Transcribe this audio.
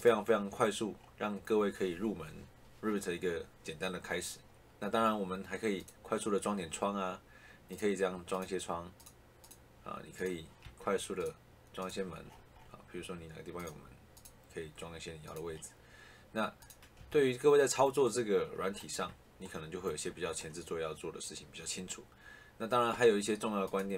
非常快速，让各位可以入门 Revit 的一个简单的开始。那当然，我们还可以快速的装点窗啊，你可以这样装一些窗啊，你可以快速的装一些门啊，比如说你哪个地方有门，可以装一些你要的位置。那对于各位在操作这个软体上，你可能就会有一些比较前置作业要做的事情比较清楚。那当然还有一些重要的观念，